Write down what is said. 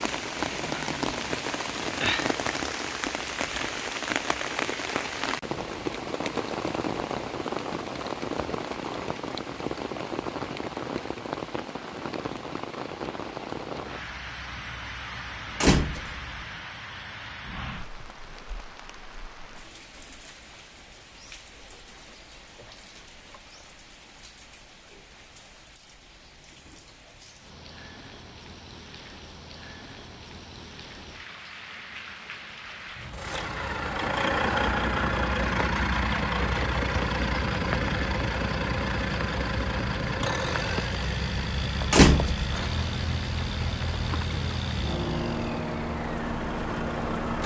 (no speech)